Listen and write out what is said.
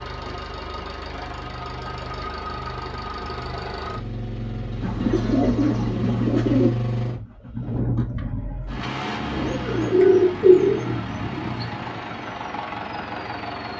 (no speech)